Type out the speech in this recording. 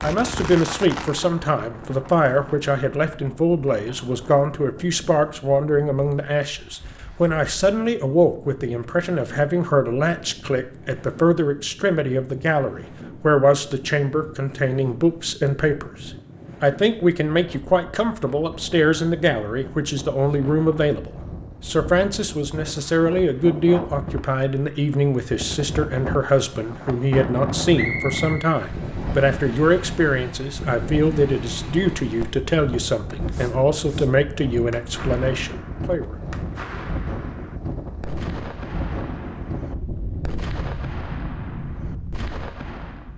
I must have been asleep for some time, for the fire, which I had left in full blaze, was gone to a few sparks wandering among the ashes, when I suddenly awoke with the impression of having heard a latch click at the further extremity of the gallery, where was the chamber containing books and papers. "I think we can make you quite comfortable upstairs in the gallery, which is the only room available." Sir Francis was necessarily a good deal occupied in the evening with his sister and her husband, whom he had not seen for some time. "But after your experiences, I feel that it is due to you to tell you something, and also to make to you an explanation." Playroom.